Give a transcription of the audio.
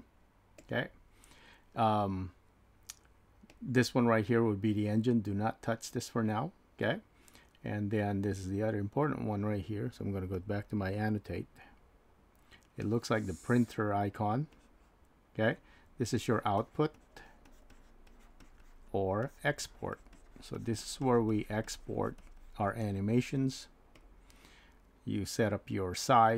Okay. This one right here would be the engine. Do not touch this for now. Okay. And then this is the other important one right here. So I'm going to go back to my annotate. It looks like the printer icon. Okay. This is your output or export. So this is where we export our animations. You set up your size.